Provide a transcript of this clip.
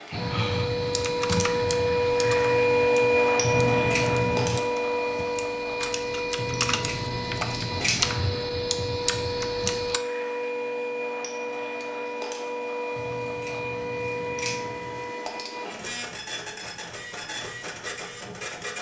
(no speech)